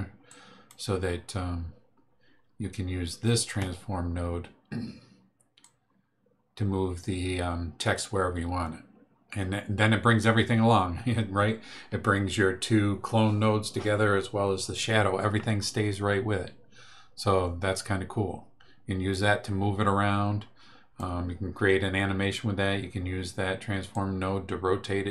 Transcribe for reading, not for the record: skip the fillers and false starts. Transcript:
so that you can use this transform node to move the text wherever you want it. And then it brings everything along, right? It brings your two clone nodes together as well as the shadow. Everything stays right with it. So that's kind of cool. You can use that to move it around. You can create an animation with that. You can use that transform node to rotate it.